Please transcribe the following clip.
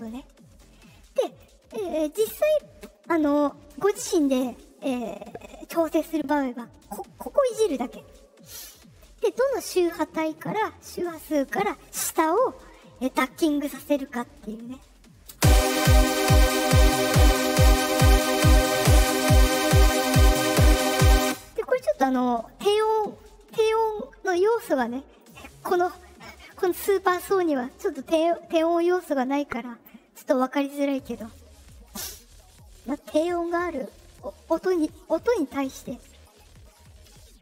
ね。で、実際、ご自身で、調整する場合は、ここいじるだけ。で、どの周波体から、周波数から下を、タッキングさせるかっていうね。で、これちょっと低音の要素がね、このスーパーソーにはちょっと低音要素がないから、ちょっとわかりづらいけど、低音がある音に対して、